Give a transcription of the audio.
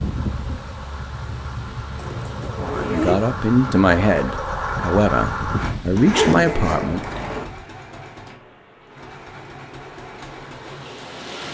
It got up into my head. However, I reached my apartment